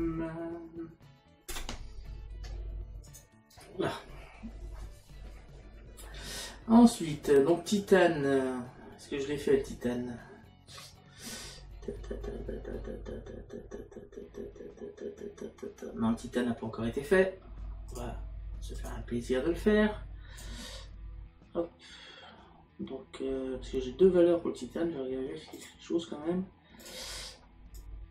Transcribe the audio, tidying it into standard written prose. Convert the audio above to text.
Là. Ensuite, donc Titane. Est-ce que je l'ai fait, Titane? Non, Titane n'a pas encore été fait. Voilà, ça fait un plaisir de le faire. Hop. Donc, parce que j'ai 2 valeurs pour le Titane, je vais regarder quelque chose quand même.